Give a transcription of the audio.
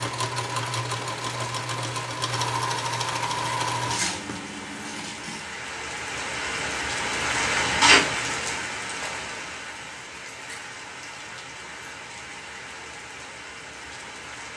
(no speech)